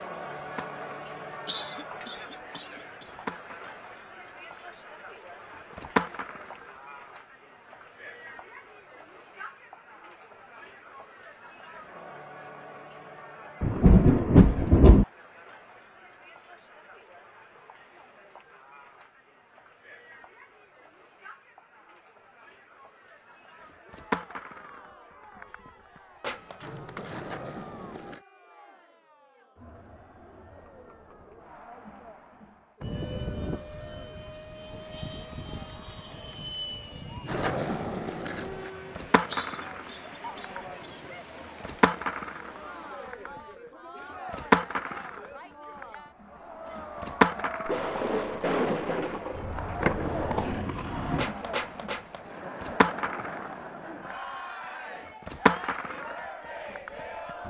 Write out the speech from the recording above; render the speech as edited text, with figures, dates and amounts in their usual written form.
(no speech)